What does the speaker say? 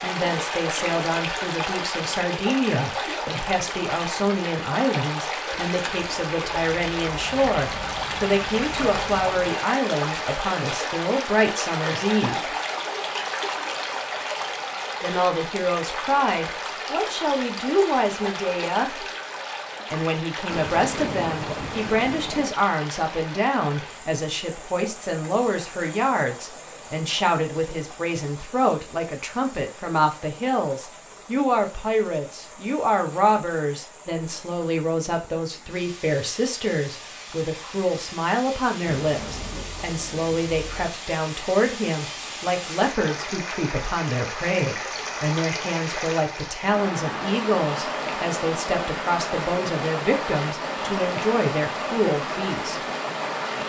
And thence they sailed on through the deeps of Sardinia, and past the Ausonian islands, and the capes of the Tyrrhenian shore, till they came to a flowery island upon a still, bright summer's eve. Then all the heroes cried, "What shall we do, wise Medea?" And when he came abreast of them, he brandished his arms up and down, as a ship hoists and lowers her yards, and shouted with his brazen throat like a trumpet from off the hills, "You are pirates! You are robbers!" Then slowly rose up those three fair sisters, with a cruel smile upon their lips, and slowly they crept down toward him, like leopards who creep upon their prey, and their hands were like the talons of eagles, as they stepped across the bones of their victims to enjoy their cruel feast.